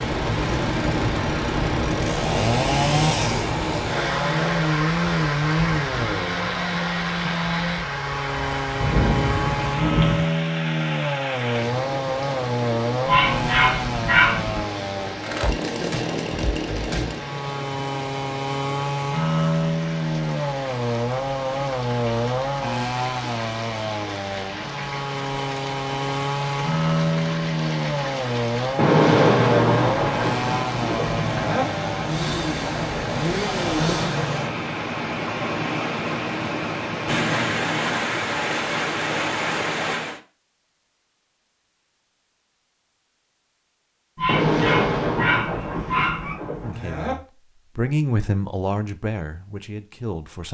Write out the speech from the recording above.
bringing with him a large bear, which he had killed for